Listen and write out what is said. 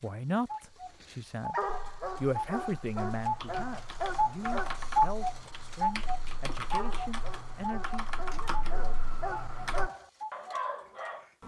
"Why not?" she said. "You have everything a man could have. Youth, health, strength, education, energy, control."